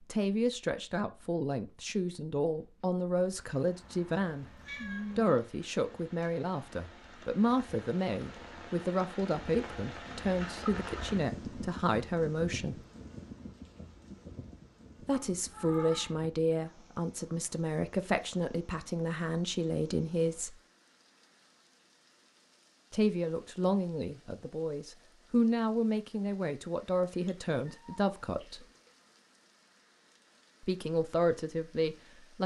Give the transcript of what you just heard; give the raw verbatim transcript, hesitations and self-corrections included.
Tavia stretched out full-length, shoes and all, on the rose-coloured divan. Mm. Dorothy shook with merry laughter, but Martha, the maid, with the ruffled-up apron, turned to the kitchenette to hide her emotion. "That is foolish, my dear," answered Mister Merrick, affectionately patting the hand she laid in his. Tavia looked longingly at the boys, who now were making their way to what Dorothy had termed the Dovecot. Speaking authoritatively,